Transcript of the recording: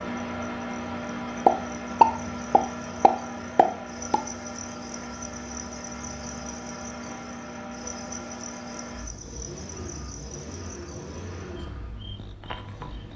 (no speech)